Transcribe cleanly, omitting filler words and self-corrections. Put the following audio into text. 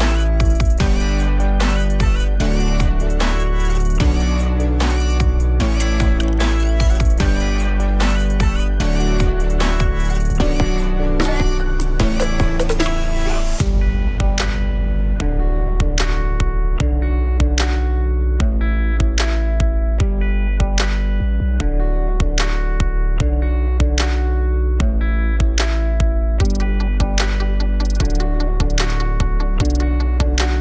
(no speech)